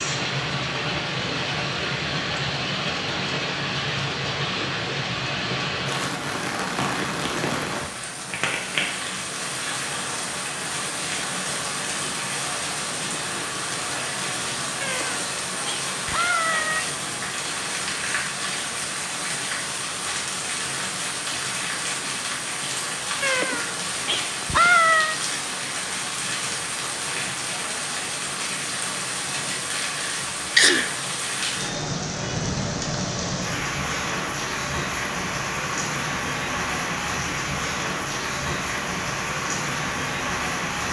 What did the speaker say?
(no speech)